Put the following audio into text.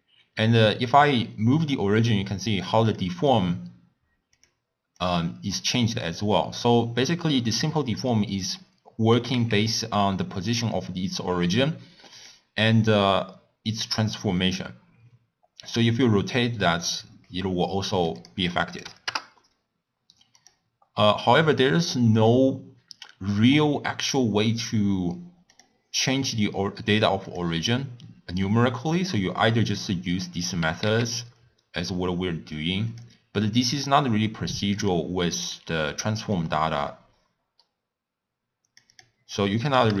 And if I move the origin, you can see how the deform is changed as well. So basically, the simple deform is working based on the position of its origin and its transformation. So if you rotate that, it will also be affected. However, there is no real actual way to change the data of origin numerically. So you either just use these methods as what we're doing, but this is not really procedural with the transform data. So you cannot